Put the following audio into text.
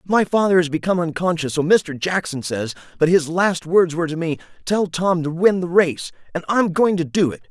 My father has become unconscious, so Mr. Jackson says, but his last words were to me, 'Tell Tom to win the race,' and I'm going to do it."